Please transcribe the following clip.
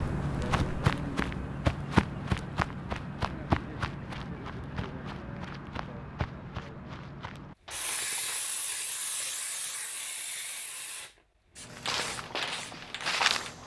(no speech)